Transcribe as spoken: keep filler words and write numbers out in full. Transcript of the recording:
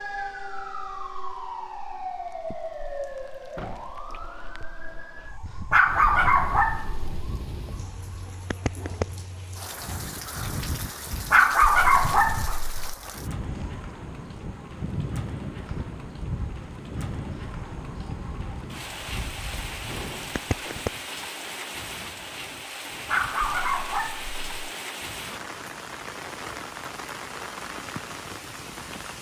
(no speech)